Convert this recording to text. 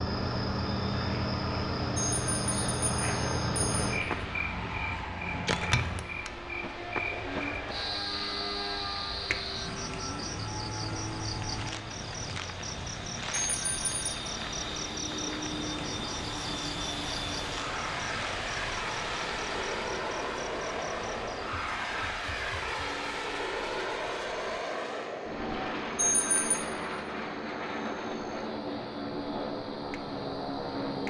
(no speech)